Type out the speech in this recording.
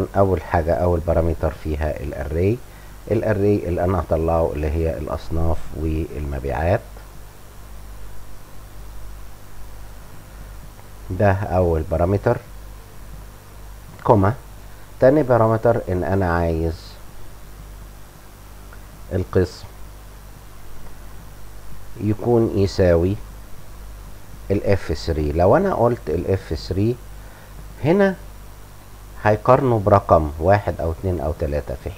اول حاجة اول بارامتر فيها الاري اللي انا هطلعه اللي هي الاصناف والمبيعات. ده اول بارامتر، كوما. تاني بارامتر ان انا عايز القسم يكون يساوي الاف 3. لو انا قلت الاف 3 هنا هيقارنوا برقم 1 او 2 او 3، في